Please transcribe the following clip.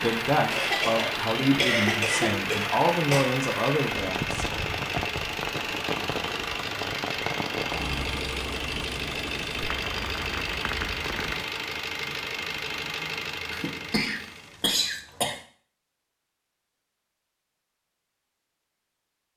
the death of Khalid ibn Hussein and all the millions of other deaths.